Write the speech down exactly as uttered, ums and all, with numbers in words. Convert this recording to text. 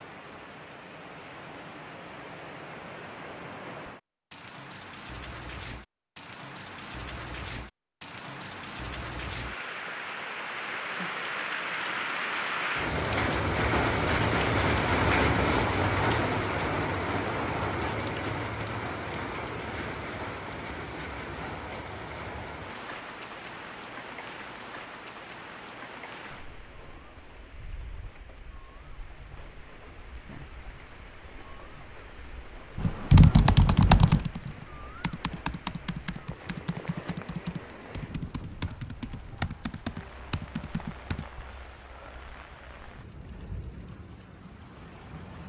(no speech)